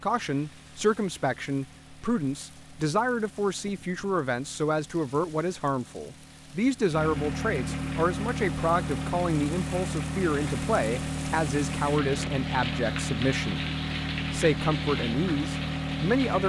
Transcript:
Caution, circumspection, prudence, desire to foresee future events so as to avert what is harmful. These desirable traits are as much a product of calling the impulse of fear into play as is cowardice and abject submission. Say comfort and ease. Many other